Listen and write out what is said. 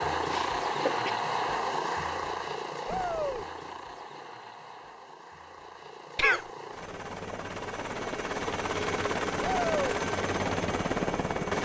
(no speech)